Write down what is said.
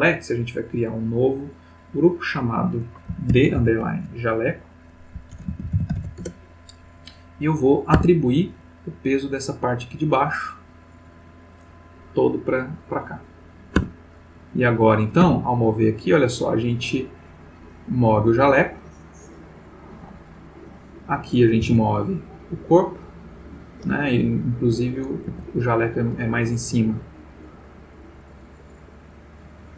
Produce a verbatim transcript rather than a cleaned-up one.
Alex, a gente vai criar um novo grupo chamado de underline jaleco e eu vou atribuir o peso dessa parte aqui de baixo todo para cá. E agora então, ao mover aqui, olha só, a gente move o jaleco, aqui a gente move o corpo, né? E, inclusive o, o jaleco é mais em cima.